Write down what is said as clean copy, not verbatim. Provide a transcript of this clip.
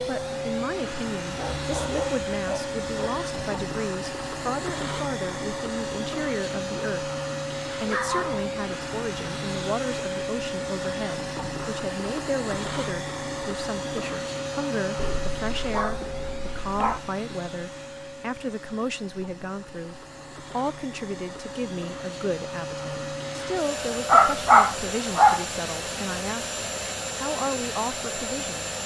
But, in my opinion, this liquid mass would be lost by debris farther and farther within the interior of the Earth, and it certainly had its origin in the waters of the ocean overhead, which had made their way hither through some fissures. Hunger, the fresh air, the calm, quiet weather, after the commotions we had gone through, all contributed to give me a good appetite. Still, there was the question of provisions to be settled, and I asked, how are we off for provisions?